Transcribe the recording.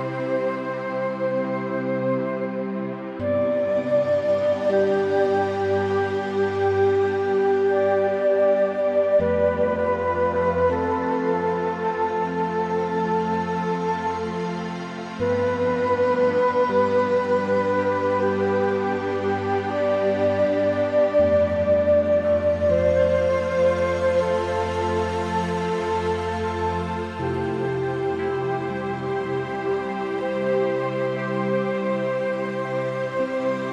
(no speech)